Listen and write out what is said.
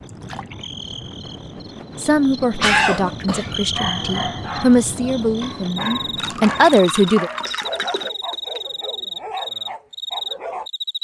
Some who profess the doctrines of Christianity, whom a seer believe in them, and others who do the